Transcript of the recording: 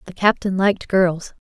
The captain liked girls.